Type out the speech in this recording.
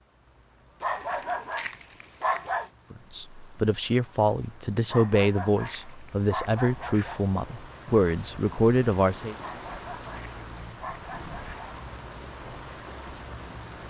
But of sheer folly to disobey the voice of this ever-truthful mother. Words recorded of our Savior.